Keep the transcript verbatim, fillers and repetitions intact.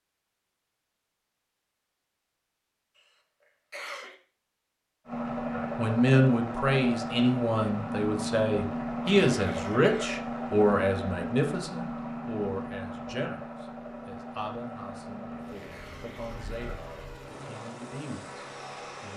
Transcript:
When men would praise anyone, they would say, "He is as rich, or as magnificent, or as generous as Aben Hassan or Hakonzada, the king of the demons."